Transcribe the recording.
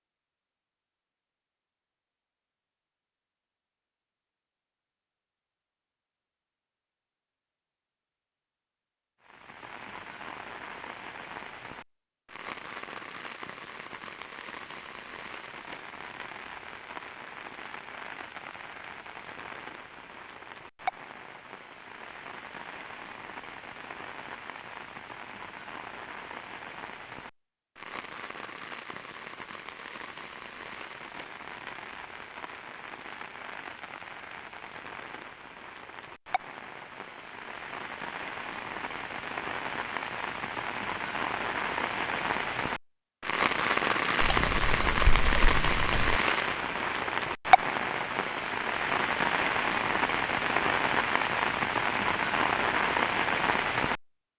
(no speech)